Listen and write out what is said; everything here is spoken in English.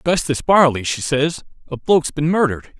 "Best this barley," she says. "A bloke's been murdered."